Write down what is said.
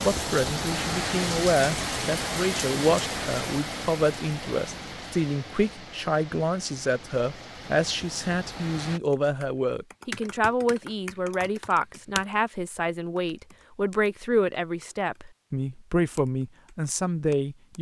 but presently she became aware that Rachel watched her with covert interest, stealing quick, shy glances at her as she sat musing over her work. He can travel with ease where Reddy Fox, not half his size and weight, would break through at every step. Pray for me, and someday